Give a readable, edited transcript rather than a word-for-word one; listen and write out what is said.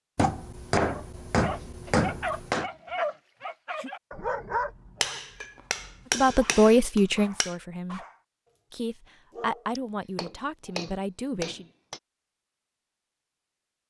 About the glorious future in store for him. Keith, I don't want you to talk to me, but I do wish you'd...